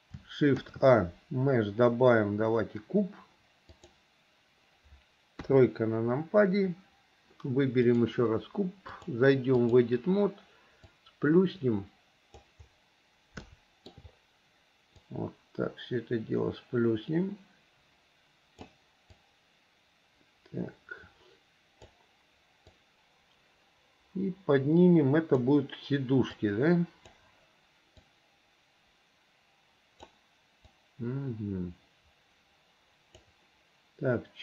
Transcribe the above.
Shift-A, Mesh добавим, давайте куб. Тройка на нампаде. Выберем еще раз куб. Зайдем в Edit Mode. Сплюснем. Вот так, все это дело сплюснем. Так. И поднимем, это будут сидушки, да? Угу. Так,